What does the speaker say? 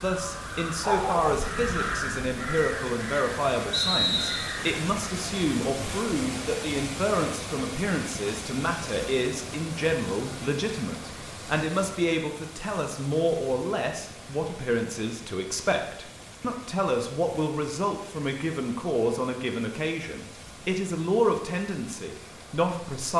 Thus, insofar as physics is an empirical and verifiable science, it must assume or prove that the inference from appearances to matter is, in general, legitimate, and it must be able to tell us more or less what appearances to expect. Not tell us what will result from a given cause on a given occasion. It is a law of tendency, not a precise